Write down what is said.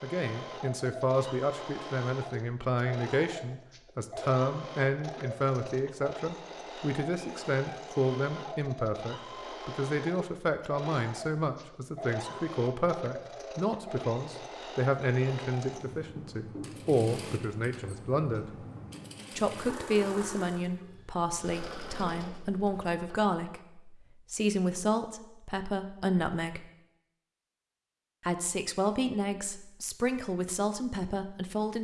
Again, insofar as we attribute to them anything implying negation, as term, end, infirmity, etc., we to this extent call them imperfect, because they do not affect our mind so much as the things that we call perfect, not because they have any intrinsic deficiency, or because nature has blundered. Chop cooked veal with some onion, parsley, thyme, and 1 clove of garlic. Season with salt, pepper, and nutmeg. Add 6 well-beaten eggs, sprinkle with salt and pepper, and fold in